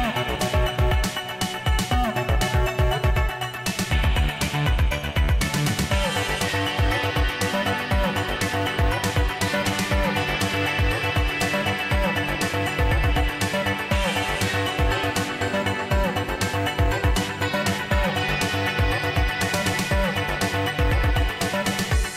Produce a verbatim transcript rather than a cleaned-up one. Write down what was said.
(no speech)